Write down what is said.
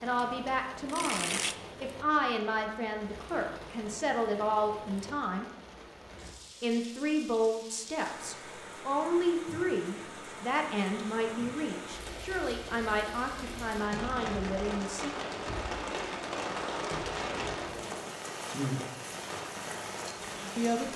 and I'll be back tomorrow. If I and my friend the clerk can settle it all in time, in 3 bold steps, only 3, that end might be reached. Surely I might occupy my mind a little in the secret. The other